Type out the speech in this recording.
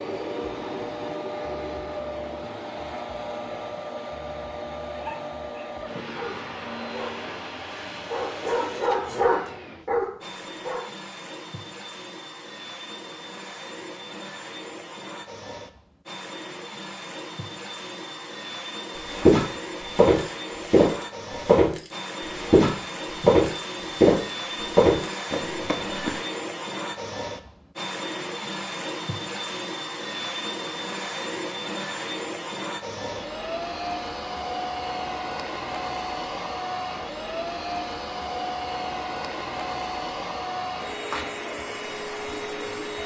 (no speech)